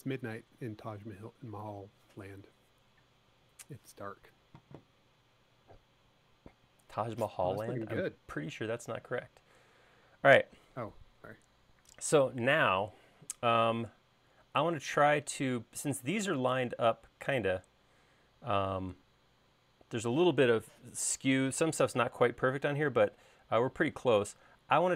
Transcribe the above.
It's midnight in Taj Mahal land. It's dark. Taj Mahal land? I'm pretty sure that's not correct. All right. Oh, sorry. So now I want to try to, since these are lined up kind of, there's a little bit of skew. Some stuff's not quite perfect on here, but we're pretty close. I want to